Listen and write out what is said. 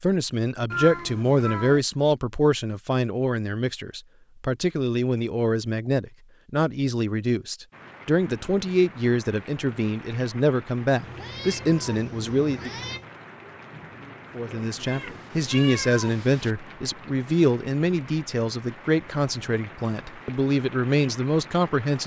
Furnacemen object to more than a very small proportion of fine ore in their mixtures, particularly when the ore is magnetic, not easily reduced. During the 28 years that have intervened, it has never come back. This incident was really forth in this chapter. His genius as an inventor is revealed in many details of the great concentrating plant. I believe it remains the most comprehensive